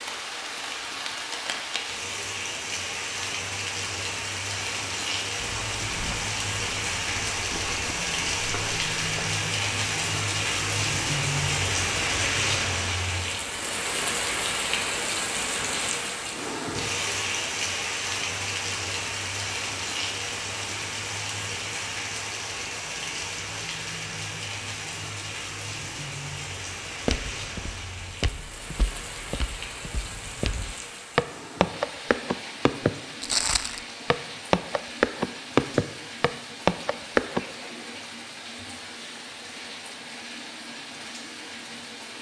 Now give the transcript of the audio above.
(no speech)